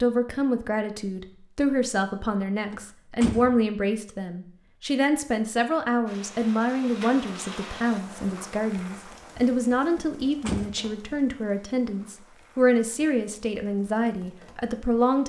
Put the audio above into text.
overcome with gratitude, threw herself upon their necks and warmly embraced them. She then spent several hours admiring the wonders of the palace and its gardens, and it was not until evening that she returned to her attendants, who were in a serious state of anxiety at the prolonged